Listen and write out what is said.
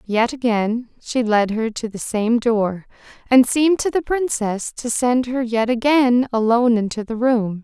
Yet again she led her to the same door, and seemed to the princess to send her yet again alone into the room.